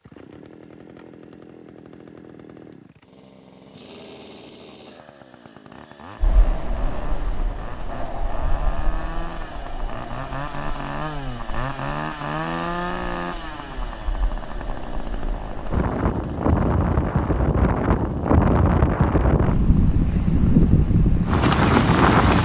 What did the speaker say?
(no speech)